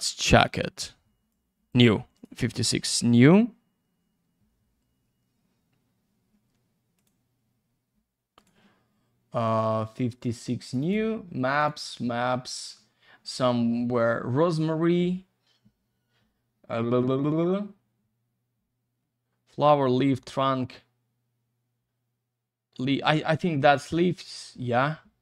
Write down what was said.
Let's check it. New, 56 new. Uh, 56 new, maps, somewhere rosemary, flower, leaf, trunk. I think that's leaves, yeah.